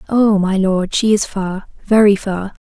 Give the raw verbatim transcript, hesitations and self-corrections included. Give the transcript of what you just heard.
Oh, my lord, she is far, very far.